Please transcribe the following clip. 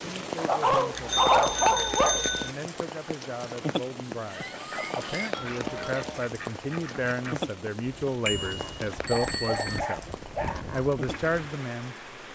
He stayed with him until they adopted him, and then took up his job at the Golden Bride. Apparently as depressed by the continued barrenness of their mutual labors as Philip was himself. I will discharge the men